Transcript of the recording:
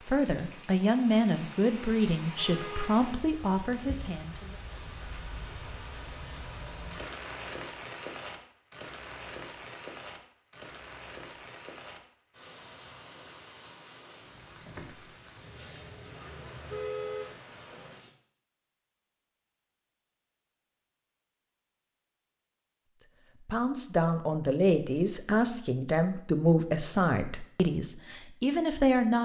Further, a young man of good breeding should promptly offer his hand to pounce down on the ladies, asking them to move aside. Ladies, even if they are not